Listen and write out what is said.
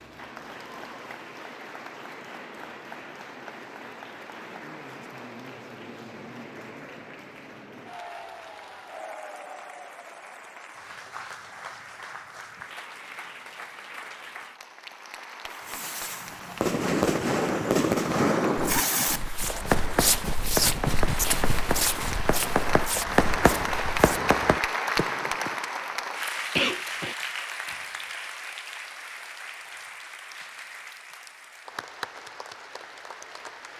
(no speech)